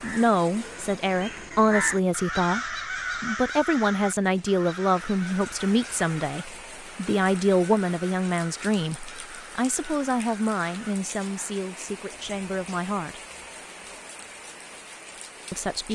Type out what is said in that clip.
No, said Eric, honestly as he thought. But everyone has an ideal of love whom he hopes to meet someday. The ideal woman of a young man's dream. I suppose I have mine in some sealed secret chamber of my heart. Such